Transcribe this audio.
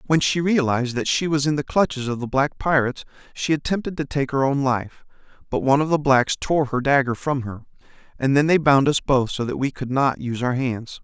When she realized that she was in the clutches of the black pirates, she attempted to take her own life, but one of the blacks tore her dagger from her, and then they bound us both so that we could not use our hands.